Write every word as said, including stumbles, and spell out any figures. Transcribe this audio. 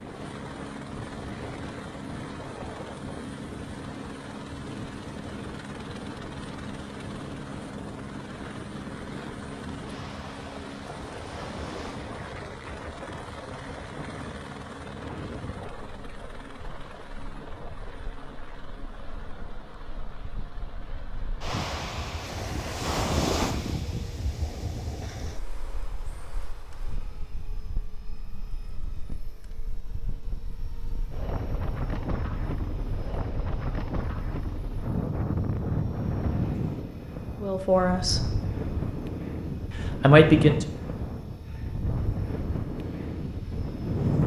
For us. I might begin to